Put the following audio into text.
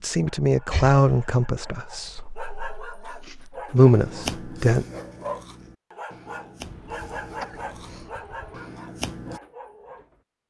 It seemed to me a cloud encompassed us. Luminous, dense.